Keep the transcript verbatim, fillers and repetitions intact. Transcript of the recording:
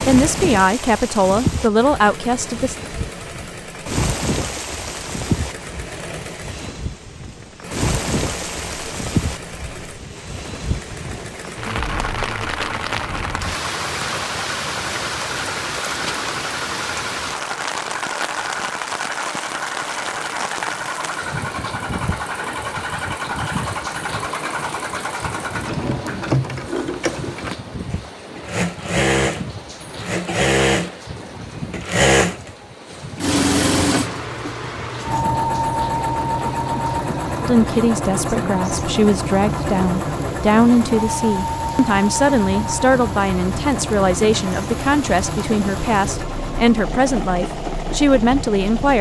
In this B I, Capitola, the little outcast of this- In Kitty's desperate grasp, she was dragged down, down into the sea. Sometimes suddenly, startled by an intense realization of the contrast between her past and her present life, she would mentally inquire